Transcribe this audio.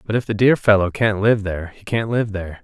But if the dear fellow can't live there, he can't live there.